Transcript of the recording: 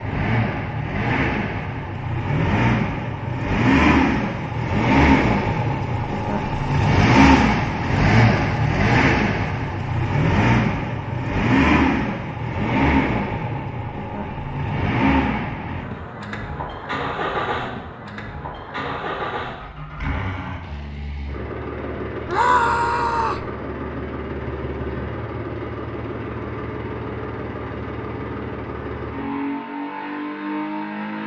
(no speech)